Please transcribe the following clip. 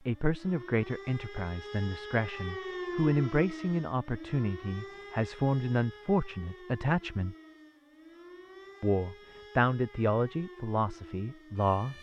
A person of greater enterprise than discretion, who in embracing an opportunity has formed an unfortunate attachment. War, bounded theology, philosophy, law,